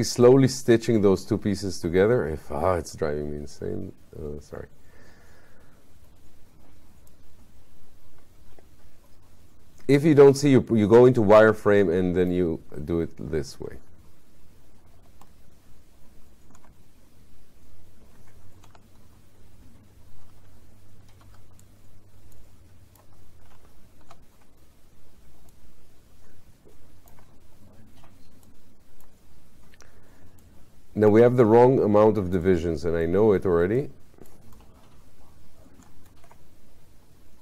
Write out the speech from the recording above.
Slowly stitching those two pieces together. It's driving me insane. Sorry. If you don't see, you go into wireframe and then you do it this way. Now we have the wrong amount of divisions, and I know it already.